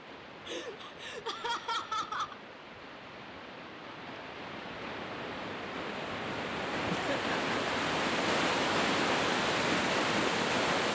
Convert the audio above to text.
(no speech)